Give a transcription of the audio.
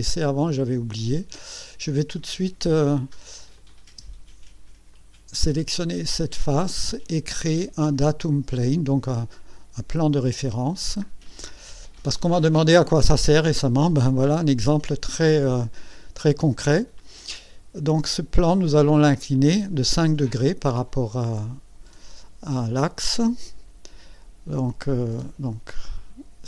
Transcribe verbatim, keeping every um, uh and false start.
C'est avant, j'avais oublié. Je vais tout de suite euh, sélectionner cette face et créer un datum plane, donc un, un plan de référence. Parce qu'on m'a demandé à quoi ça sert récemment. Ben voilà un exemple très, euh, très concret. Donc ce plan, nous allons l'incliner de cinq degrés par rapport à, à l'axe. Donc, euh, donc